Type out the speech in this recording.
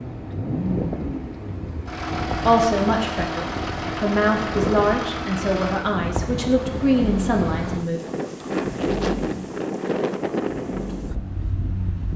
Also much freckled. Her mouth was large, and so were her eyes, which looked green in sunlight and moved.